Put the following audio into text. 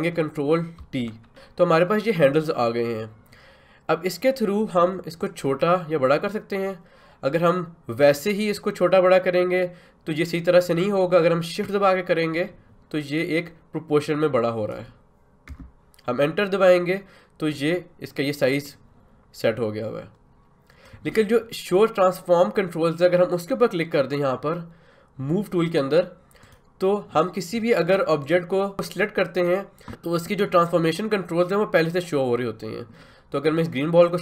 Control T, तो हमारे पास ये हैंडल्स आ गए हैं। अब इसके थ्रू हम इसको छोटा या बड़ा कर सकते हैं। अगर हम वैसे ही इसको छोटा बड़ा करेंगे तो ये सही तरह से नहीं होगा। अगर हम शिफ्ट दबा के करेंगे तो ये एक प्रोपोर्शन में बड़ा हो रहा है। हम एंटर दबाएंगे तो ये इसका ये साइज़ सेट हो गया हुआ है। लेकिन जो शो ट्रांसफॉर्म कंट्रोल्स, अगर हम उसके ऊपर क्लिक कर दें यहाँ पर मूव टूल के अंदर, तो हम किसी भी अगर ऑब्जेक्ट को सिलेक्ट करते हैं तो उसकी जो ट्रांसफॉर्मेशन कंट्रोल्स हैं वो पहले से शो हो रहे होते हैं। तो अगर मैं इस ग्रीन बॉल को